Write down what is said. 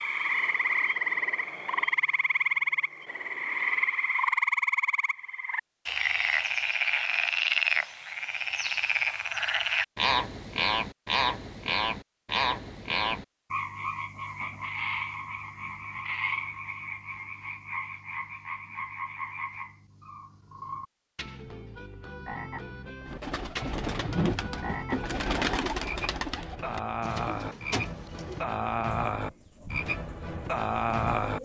(no speech)